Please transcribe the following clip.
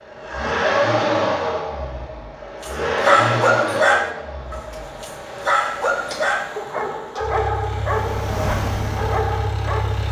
(no speech)